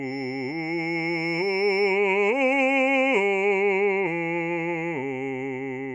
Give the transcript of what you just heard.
(no speech)